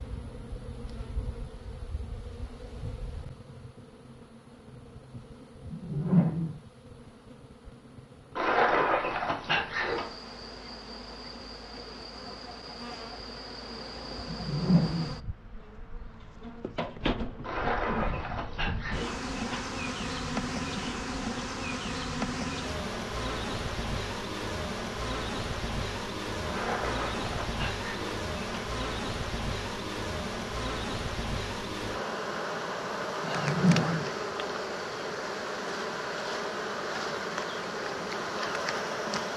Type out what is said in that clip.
(no speech)